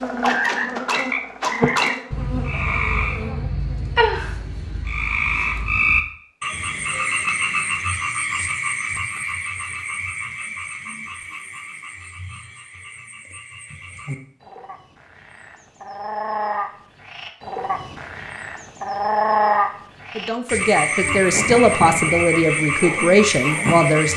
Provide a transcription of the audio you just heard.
But don't forget that there is still a possibility of recuperation while there's